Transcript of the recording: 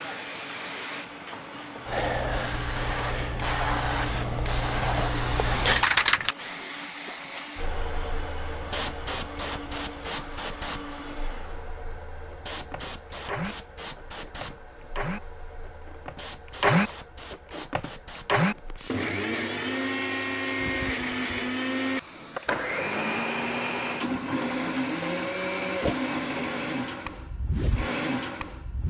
(no speech)